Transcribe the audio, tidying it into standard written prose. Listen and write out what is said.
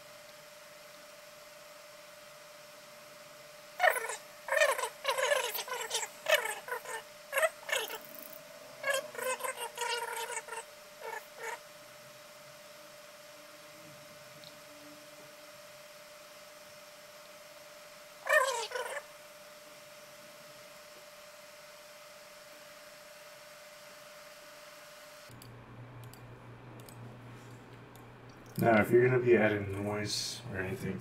Now, if you're going to be adding noise or anything